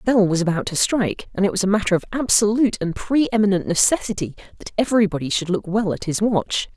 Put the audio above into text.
Bell was about to strike, and it was a matter of absolute and preeminent necessity that everybody should look well at his watch.